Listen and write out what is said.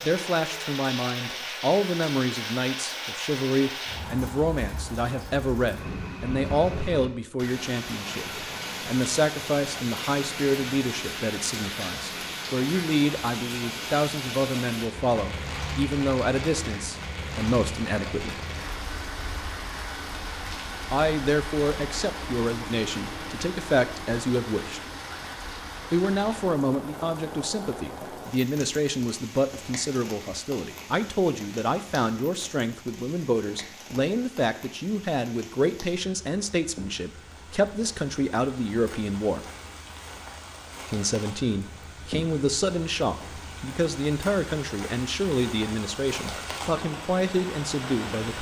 There flashed through my mind all the memories of knights, of chivalry, and of romance that I have ever read, and they all paled before your championship, and the sacrifice and the high-spirited leadership that it signifies. Where you lead, I believe thousands of other men will follow, even though at a distance, and most inadequately. I, therefore, accept your resignation to take effect as you have wished. We were now for a moment the object of sympathy. The administration was the butt of considerable hostility. I told you that I found your strength with women voters lay in the fact that you had, with great patience and statesmanship, kept this country out of the European War. King 17 came with a sudden shock, because the entire country, and surely the administration, thought him quieted and subdued by the